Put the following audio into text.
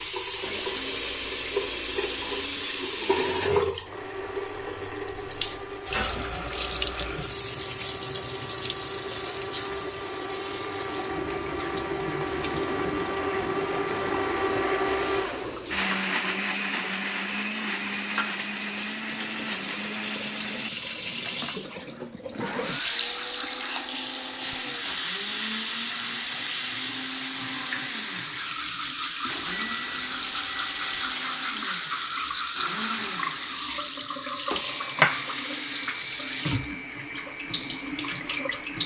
(no speech)